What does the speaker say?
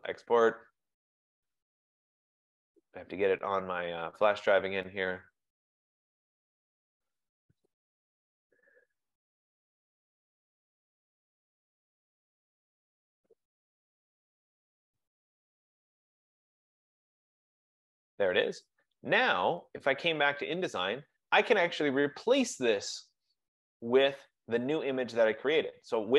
export. I have to get it on my flash drive again here. There it is. Now, if I came back to InDesign, I can actually replace this with the new image that I created. So with